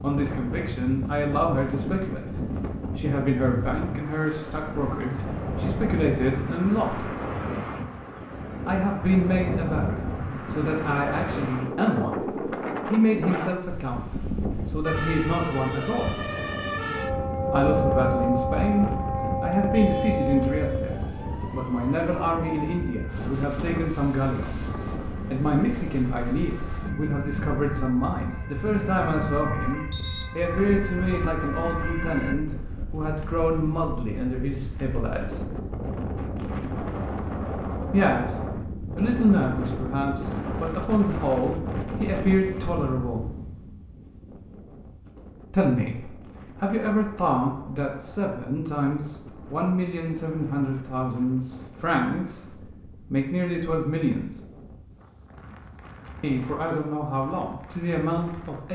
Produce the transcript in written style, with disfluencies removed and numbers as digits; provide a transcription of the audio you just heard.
On this conviction, I allow her to speculate. She had been her bank and her stockbrokers. She speculated and lost. I have been made a baron, so that I actually am one. He made himself a count, so that he is not one at all. I lost a battle in Spain. I have been defeated in Trieste, but my naval army in India will have taken some galleons, and my Mexican pioneers will have discovered some mine. The first time I saw him, he appeared to me like an old lieutenant who had grown muddly under his epaulets. Yes, a little nervous perhaps, but upon the whole, he appeared tolerable. Tell me, have you ever thought that 7 times 1,700,000 francs make nearly 12 millions? For I don't know how long, to the amount of